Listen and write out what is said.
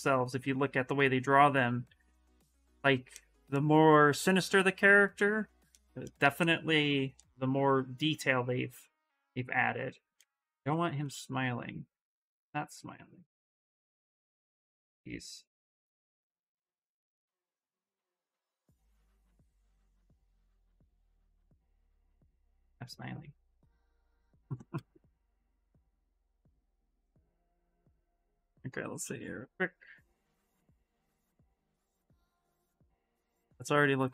themselves, if you look at the way they draw them. Like, the more sinister the character, definitely the more detail they've added. I don't want him smiling. Not smiling. He's... I'm smiling. Okay, let's see here real quick. It's already looking